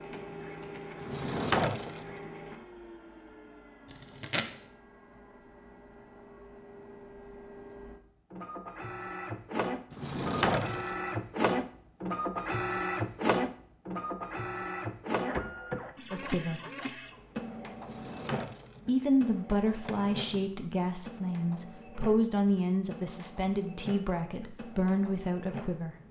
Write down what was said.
Give up. Even the butterfly-shaped gas flames posed on the ends of the suspended T-bracket burned without a quiver.